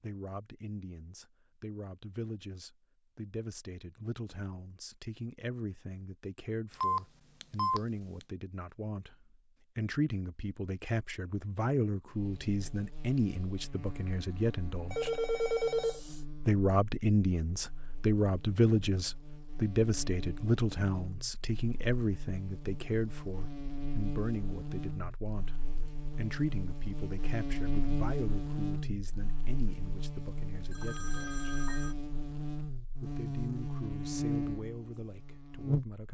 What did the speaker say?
They robbed Indians. They robbed villages. They devastated little towns, taking everything that they cared for and burning what they did not want, and treating the people they captured with viler cruelties than any in which the buccaneers had yet indulged. They robbed Indians. They robbed villages. They devastated little towns, taking everything that they cared for and burning what they did not want, and treating the people they captured with viler cruelties than any in which the buccaneers had yet indulged. With their demon crews sailed away over the lake toward Maracaibo.